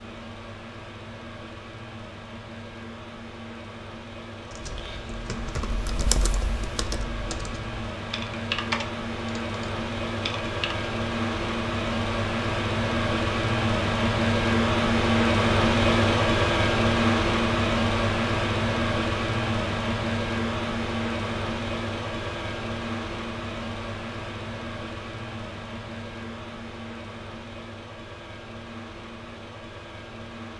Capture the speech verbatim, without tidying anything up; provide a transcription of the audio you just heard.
(no speech)